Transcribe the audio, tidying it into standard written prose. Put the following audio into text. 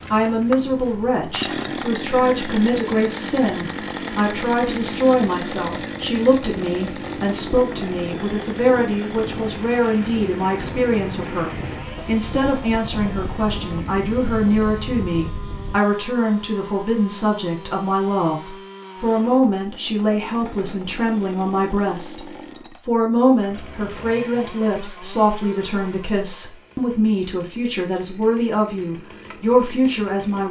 I am a miserable wretch who has tried to commit a great sin. I have tried to destroy myself." She looked at me, and spoke to me with a severity which was rare indeed in my experience of her. Instead of answering her question, I drew her nearer to me. I returned to the forbidden subject of my love. For a moment she lay helpless and trembling on my breast. For a moment her fragrant lips softly returned the kiss. "Come with me to a future that is worthy of you, your future as my